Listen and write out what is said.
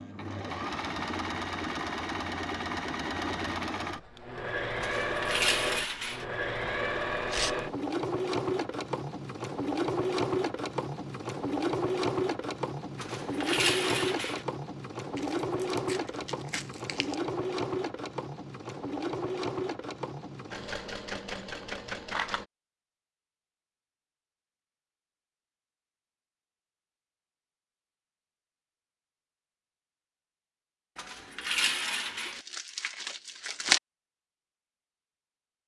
(no speech)